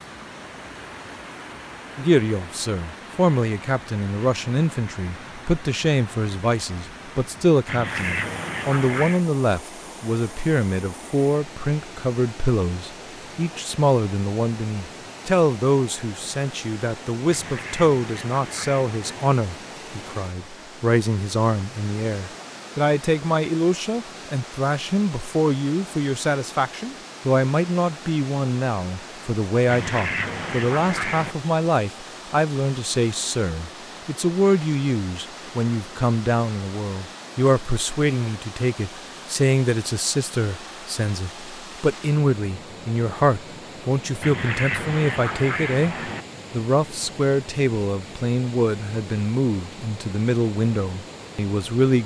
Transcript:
Giryov, sir, formerly a captain in the Russian infantry, put to shame for his vices, but still a captain. On the one on the left was a pyramid of 4 print-covered pillows, each smaller than the one beneath. "Tell those who sent you that the wisp of tow does not sell his honor," he cried, raising his arm in the air. "Did I take my Ilyusha and thrash him before you for your satisfaction? Though I might not be one now, for the way I talk. For the last half of my life, I've learned to say sir. It's a word you use when you've come down in the world. You are persuading me to take it, saying that it's a sister sends it. But inwardly, in your heart, won't you feel contempt for me if I take it, eh?" The rough square table of plain wood had been moved into the middle window. He was really